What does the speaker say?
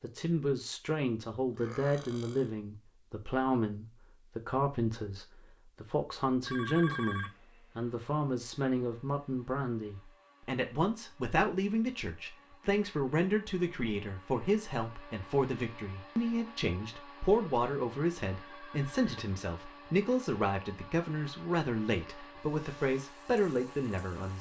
The timbers strain to hold the dead and the living, the ploughmen, the carpenters, the fox-hunting gentlemen, and the farmers smelling of mutton brandy. And at once, without leaving the church, thanks were rendered to the Creator for his help and for the victory. When he had changed, poured water over his head, and scented himself, Nicholas arrived at the governor's rather late, but with the phrase "better late than never" on